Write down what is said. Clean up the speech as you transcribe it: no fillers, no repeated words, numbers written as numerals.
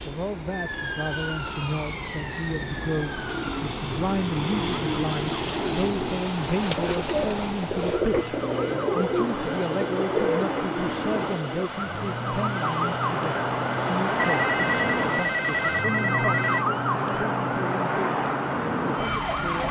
For all that, brother and senor, said he of the grove, is to blind the legally blind, those who are in danger of falling into the pit. In truth, the allegory could not be preserved and broken through 10 lines of the human tale, but with a similar thought,